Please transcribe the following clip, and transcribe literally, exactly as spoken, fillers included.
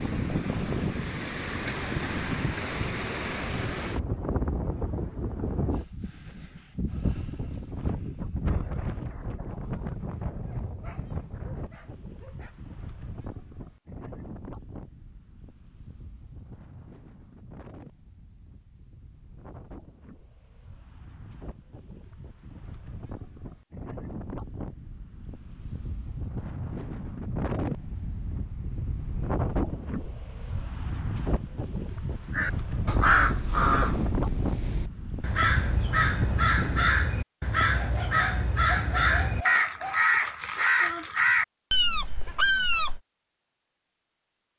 (no speech)